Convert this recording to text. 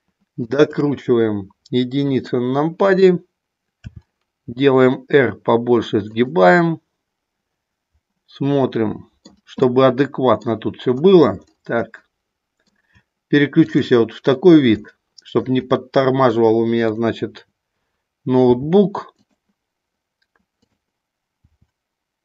Докручиваем единицу на нампаде. Делаем R побольше, сгибаем. Смотрим, чтобы адекватно тут все было. Так. Переключусь я вот в такой вид, чтобы не подтормаживал у меня, значит, ноутбук.